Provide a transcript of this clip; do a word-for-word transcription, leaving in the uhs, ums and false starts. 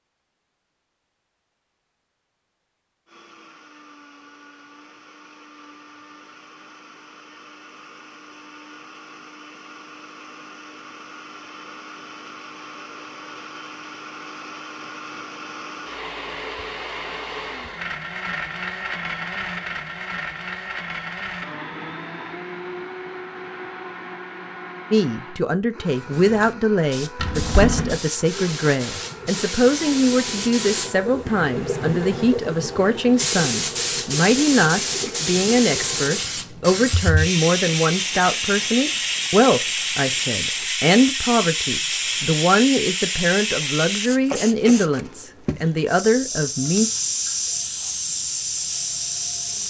Me to undertake without delay the quest of the sacred grail, and supposing he were to do this several times under the heat of a scorching sun, might he not, being an expert, overturn more than one stout personage? Wealth, I said, and poverty. The one is the parent of luxury and indolence, and the other of mean